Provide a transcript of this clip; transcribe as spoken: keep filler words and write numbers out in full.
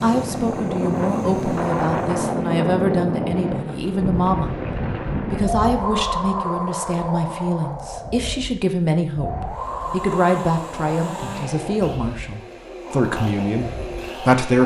I have spoken to you more openly about this than I have ever done to anybody, even to Mama, because I have wished to make you understand my feelings. If she should give him any hope, he could ride back triumphant as a field marshal. For communion? That there